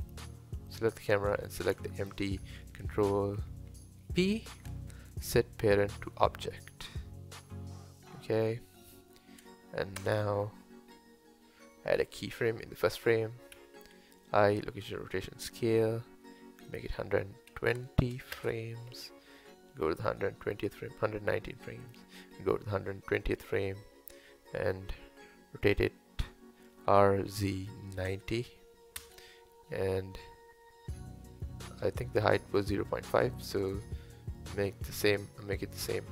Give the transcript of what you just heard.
Select the camera and select the empty. Control P, set parent to object. Okay, and now add a keyframe in the first frame. Location, rotation, scale, make it 120 frames. Go to the 120th frame, 119 frames. Go to the 120th frame and rotate it RZ90, and I think the height was 0.5, so make it the same